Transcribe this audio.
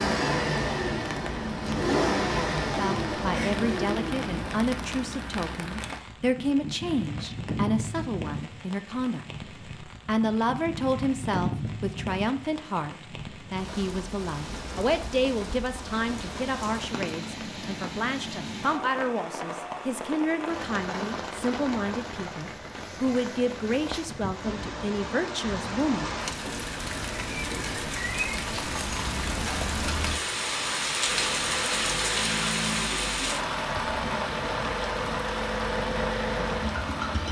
But by every delicate and unobtrusive token, there came a change, and a subtle one, in her conduct. And the lover told himself with triumphant heart that he was beloved. A wet day will give us time to get up our charades, and for Blanche to thump at her waltzes. His kindred were kindly, simple-minded people, who would give gracious welcome to any virtuous woman.